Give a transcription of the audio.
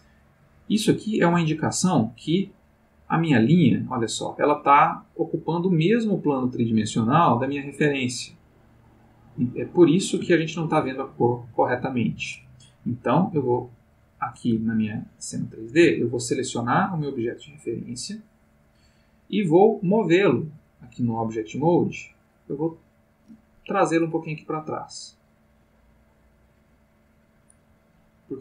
Isso aqui é uma indicação que a minha linha, olha só, ela está ocupando o mesmo plano tridimensional da minha referência. É por isso que a gente não está vendo a cor corretamente. Então, eu vou aqui na minha cena 3D, eu vou selecionar o meu objeto de referência e vou movê-lo aqui no Object Mode. Eu vou trazê-lo um pouquinho aqui para trás.